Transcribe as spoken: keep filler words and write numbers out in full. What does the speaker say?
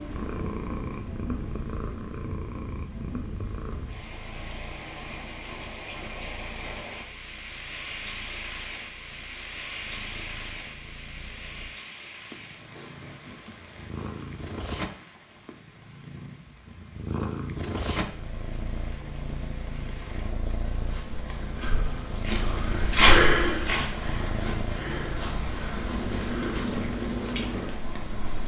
(no speech)